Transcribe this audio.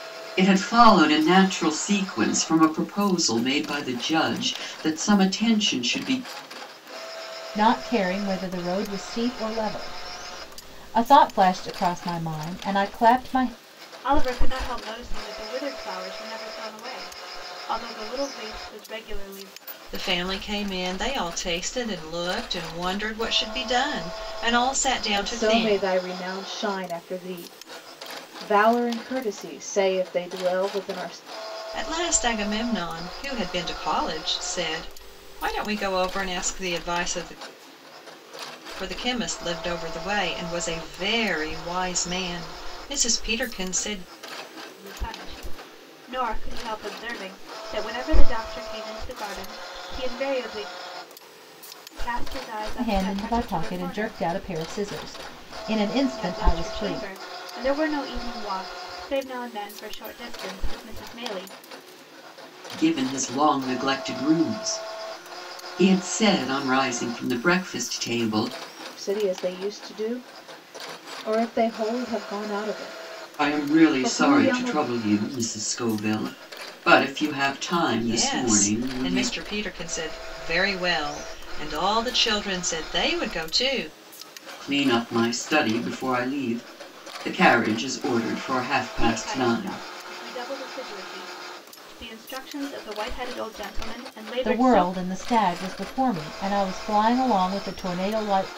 It had followed in natural sequence from a proposal made by the judge that some attention should be not caring whether the road was steep or level. A thought flashed across my mind, and I clapped my... Oliver could not help noticing that the withered flowers were never thrown away, although the little wreath was regularly... The family came in, they all tasted and looked and wondered what should be done, and all sat down to think. So may thy renown shine after thee. Valor and courtesy say if they dwell within our... At last Agamemnon, who had been to college, said, "Why don't we go over and ask the advice of the..." For the chemist lived over the way and was a very wise man. Mrs. Peterkin said, nor could he help observing that whenever the doctor came into the garden, he invariably cast his eyes up hand into my pocket and jerked out a pair of scissors. In an instant I was free. And there were no evening walks, save now and then for a short distance with Mrs. Maylie. Given his long-neglected rooms. He had said on rising from the breakfast table, "City as they used to do, or if they wholly have gone out of it." I am really sorry to trouble you, Mrs. Scoville, but if you have time this morning... And Mr. Peterkin said, "Very well," and all the children said they would go too. Clean up my study before I leave. The carriage is ordered for 9:30. The instructions of the white-headed old gentleman and labored... The world and the stag was before me, and I was flying along with the tornado-like...